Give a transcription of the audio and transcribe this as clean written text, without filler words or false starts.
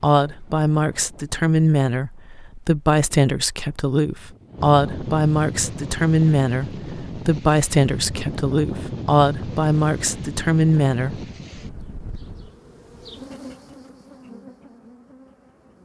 Awed by Mark's determined manner, the bystanders kept aloof. Awed by Mark's determined manner, the bystanders kept aloof. Awed by Mark's determined manner,